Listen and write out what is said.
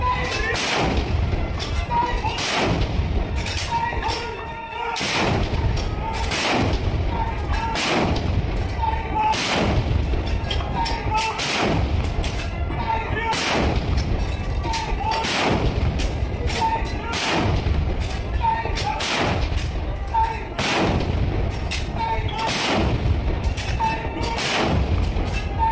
(no speech)